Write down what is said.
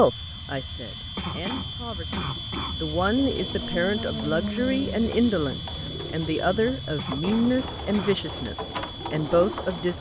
Wealth, I said, and poverty. The one is the parent of luxury and indolence, and the other of meanness and viciousness, and both of discontent.